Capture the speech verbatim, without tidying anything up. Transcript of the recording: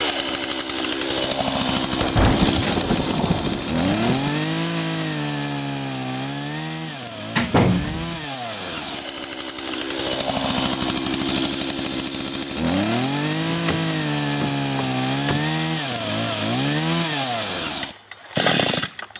(no speech)